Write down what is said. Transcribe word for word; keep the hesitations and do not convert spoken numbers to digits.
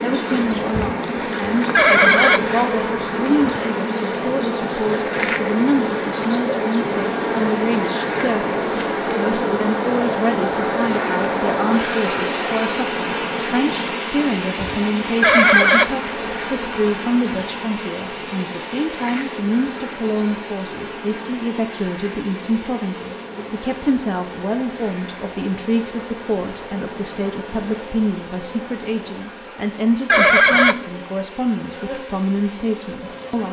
Palestinians are locked hands to the Gaza was willing to support the support with a number of the small German states on the Rhenish circle, most of them always ready to hire out their armed forces for a subsidy. French, hearing that the communications might be cut, withdrew from the Dutch frontier, and at the same time the Münster-Cologne forces hastily evacuated the eastern provinces. He kept himself well informed of the intrigues of the court and of the state of public opinion by secret agents, and entered into clandestine correspondence with prominent statesmen.